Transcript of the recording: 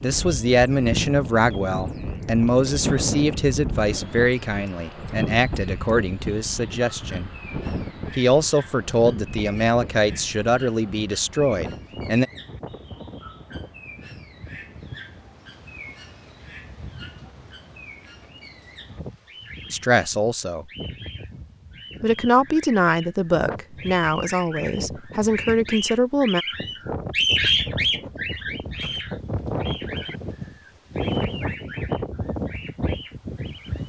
This was the admonition of Raguel, and Moses received his advice very kindly, and acted according to his suggestion. He also foretold that the Amalekites should utterly be destroyed, and stress also. But it cannot be denied that the book, now as always, has incurred a considerable amount